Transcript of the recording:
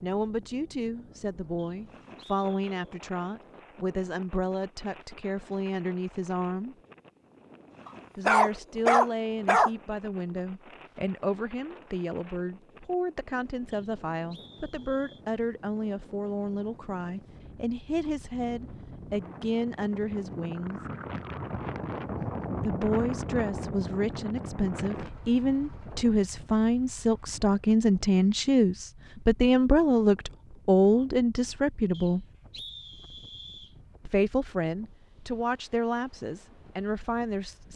"No one but you two," said the boy, following after Trot, with his umbrella tucked carefully underneath his arm. Desire still lay in a heap by the window, and over him the yellow bird poured the contents of the phial. But the bird uttered only a forlorn little cry and hid his head again under his wings. The boy's dress was rich and expensive, even to his fine silk stockings and tan shoes, but the umbrella looked old and disreputable. Faithful friend, to watch their lapses and refine their